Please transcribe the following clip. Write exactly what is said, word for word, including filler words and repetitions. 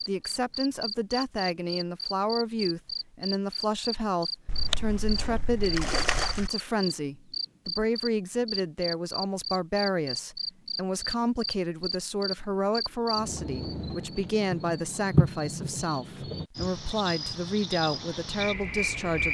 The acceptance of the death agony in the flower of youth and in the flush of health turns intrepidity into frenzy. The bravery exhibited there was almost barbarous, and was complicated with a sort of heroic ferocity which began by the sacrifice of self, and replied to the redoubt with a terrible discharge of